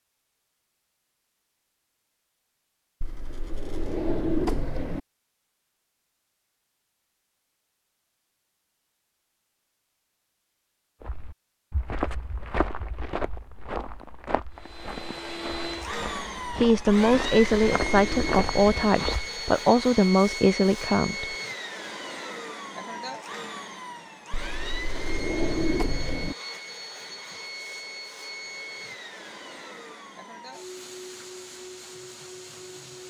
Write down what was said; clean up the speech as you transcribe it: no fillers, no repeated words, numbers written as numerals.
He is the most easily excited of all types, but also the most easily calmed.